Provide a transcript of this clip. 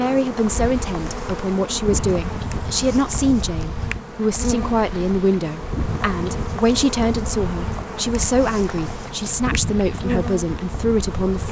Mary had been so intent upon what she was doing that she had not seen Jane, who was sitting quietly in the window, and, when she turned and saw her, she was so angry she snatched the note from her bosom and threw it upon the floor.